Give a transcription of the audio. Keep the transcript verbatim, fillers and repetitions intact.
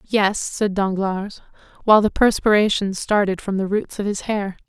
"Yes," said Danglars, while the perspiration started from the roots of his hair.